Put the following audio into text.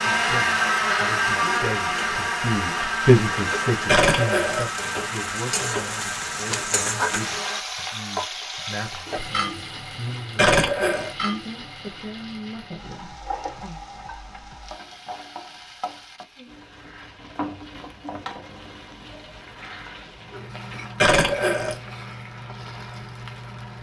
physically sick and was working on